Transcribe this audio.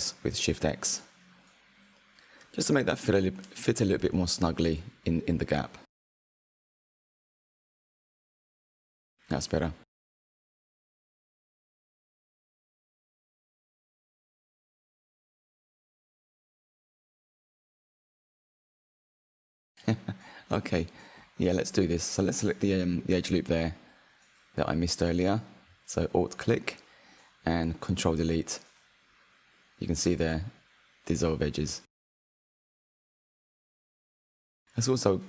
with Shift X, just to make that fit a little bit more snugly in the gap. That's better. Okay, yeah, let's do this. So let's select the edge loop there that I missed earlier. So Alt-click and Control-Delete. You can see there, dissolve edges. Let's also